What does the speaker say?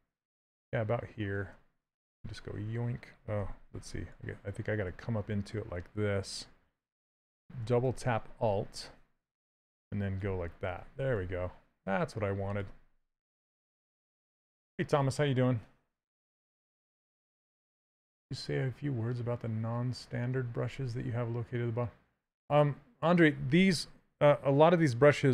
Yeah, about here. Just go yoink. Oh, let's see. Okay, I think I got to come up into it like this. Double tap Alt, and then go like that. There we go. That's what I wanted. Hey Thomas, how you doing? You say a few words about the non-standard brushes that you have located at the bottom. Andre, these a lot of these brushes